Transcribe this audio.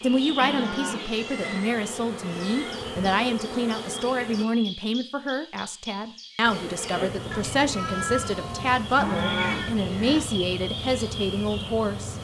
Then will you write on a piece of paper that Marisol sold to me, and that I am to clean out the store every morning in payment for her? Asked Tad. Now he discovered that the procession consisted of Tad Butler and an emaciated, hesitating old horse.